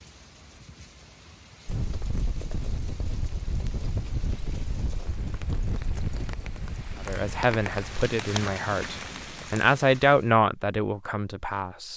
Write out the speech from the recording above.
As heaven has put it in my heart, and as I doubt not that it will come to pass.